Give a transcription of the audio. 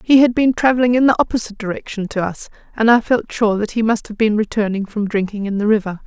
He had been travelling in the opposite direction to us, and I felt sure that he must have been returning from drinking in the river.